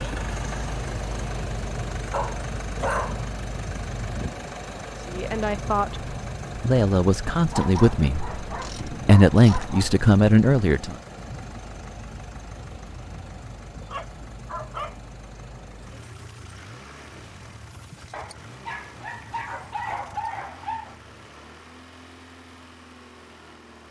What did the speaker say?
And I thought... Layla was constantly with me, and at length used to come at an earlier time.